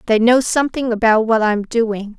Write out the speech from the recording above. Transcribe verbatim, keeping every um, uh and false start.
They know something about what I'm doing.